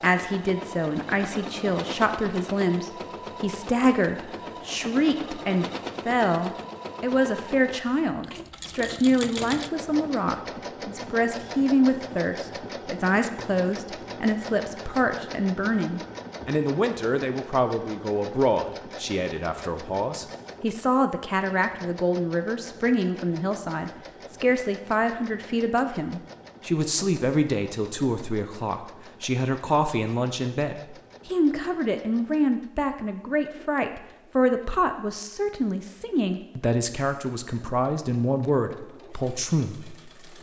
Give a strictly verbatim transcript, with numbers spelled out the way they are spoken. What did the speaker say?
As he did so, an icy chill shot through his limbs. He staggered, shrieked, and fell. It was a fair child, stretched nearly lifeless on the rock, its breast heaving with thirst, its eyes closed, and its lips parched and burning. And in the winter they will probably go abroad, she added after a pause. He saw the cataract of the Golden River springing from the hillside, scarcely five hundred feet above him. She would sleep every day till two or three o'clock. She had her coffee and lunch in bed. He uncovered it and ran back in a great fright, for the pot was certainly singing that his character was comprised in one word, poltroon.